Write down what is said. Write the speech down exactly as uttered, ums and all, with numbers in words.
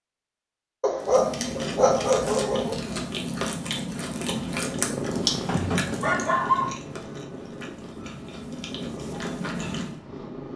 (no speech)